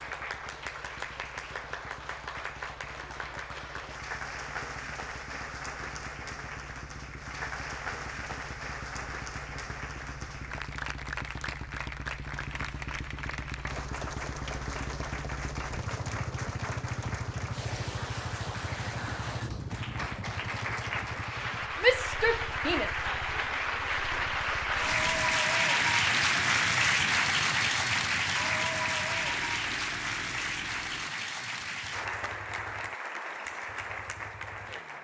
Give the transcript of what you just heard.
(no speech)